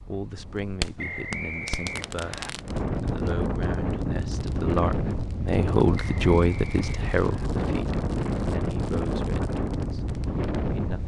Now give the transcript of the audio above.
All the spring may be hidden in the single bird, and the low ground nest of the lark may hold the joy that is the herald of fate. Any rose-red